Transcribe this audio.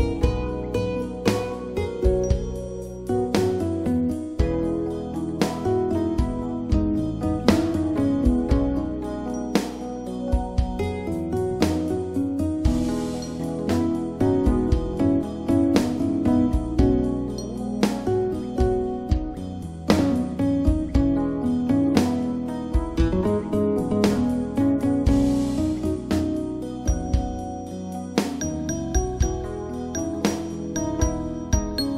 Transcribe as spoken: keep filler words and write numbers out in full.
(no speech)